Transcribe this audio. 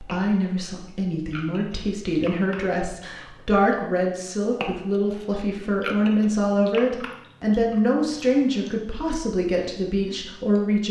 I never saw anything more tasty than her dress. Dark red silk with little fluffy fur ornaments all over it, and that no stranger could possibly get to the beach or reach